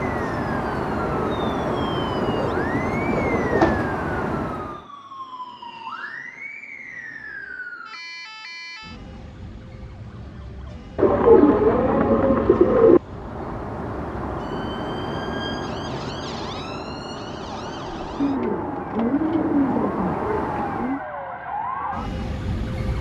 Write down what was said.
(no speech)